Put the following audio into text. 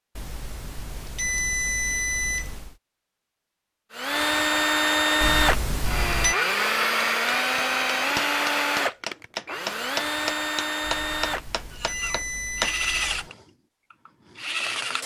(no speech)